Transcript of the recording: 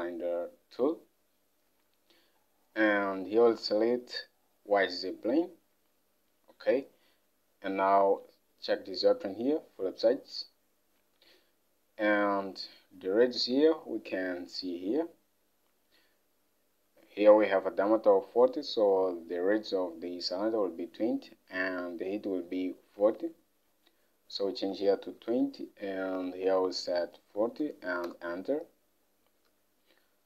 finder tool, and here will select why is it plain. Okay, and now check this option here for websites, and the rates here we can see here. Here we have a diameter of 40, so the rates of the cylinder will be 20 and the height will be 40. So we change here to 20 and here we set 40 and enter.